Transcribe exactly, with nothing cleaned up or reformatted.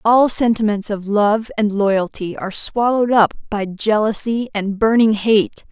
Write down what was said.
All sentiments of love and loyalty are swallowed up by jealousy and burning hate.